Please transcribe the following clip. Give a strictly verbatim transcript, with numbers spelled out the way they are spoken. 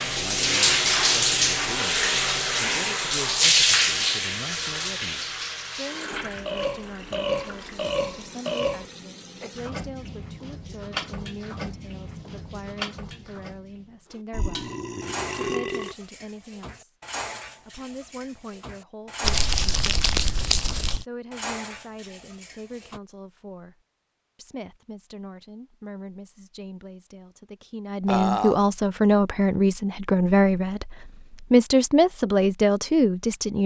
collaborate, especially with businesses, in order to give efficacy to the national revenue. Fairly say is do not go to territory for Sunday action. The Blaisdells were too absorbed in the mere details of acquiring and temporarily investing their wealth to pay attention to anything else. Upon this one point their whole faith was different. So it has been decided in the Sacred Council of Four. Smith, Mister Norton, murmured Missus Jane Blaisdell to the keen-eyed man, uh. who also for no apparent reason had grown very red. Mister Smith's a Blaisdell too, distant